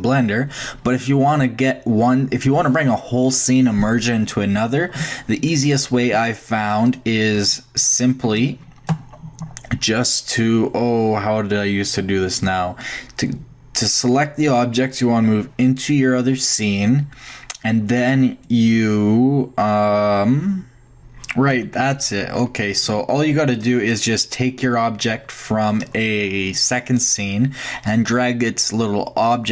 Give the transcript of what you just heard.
Blender. But if you want to bring a whole scene and merge it into another, the easiest way I've found is simply just to, how did I used to do this now? To select the objects you want to move into your other scene, and then you, right, that's it. Okay, so all you got to do is just take your object from a second scene and drag its little object